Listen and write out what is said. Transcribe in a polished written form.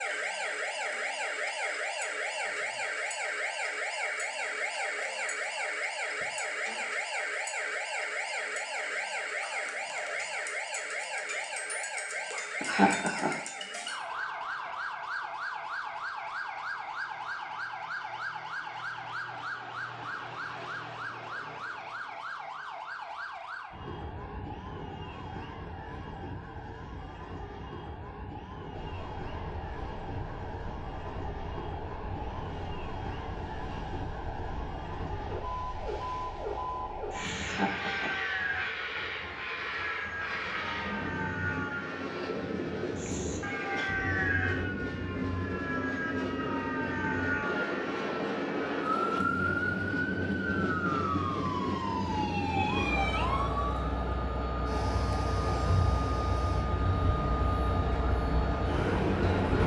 (no speech)